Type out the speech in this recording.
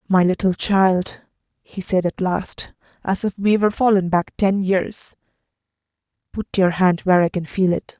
"My little child," he said at last, as if we were fallen back 10 years. "Put your hand where I can feel it."